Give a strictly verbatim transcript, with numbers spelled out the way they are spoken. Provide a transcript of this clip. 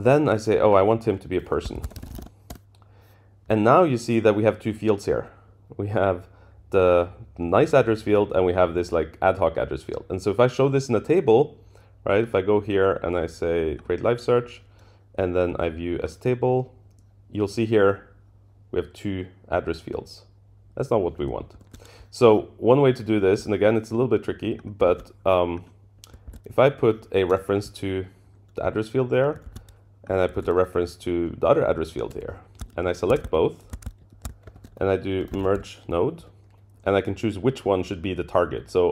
Then I say, oh, I want him to be a person. And now you see that we have two fields here. We have the nice address field and we have this like ad hoc address field. And so if I show this in a table, right, if I go here and I say create live search and then I view as table, you'll see here we have two address fields. That's not what we want. So one way to do this, and again, it's a little bit tricky, but um, if I put a reference to the address field there, and I put a reference to the other address field here, and I select both, and I do merge node, and I can choose which one should be the target. So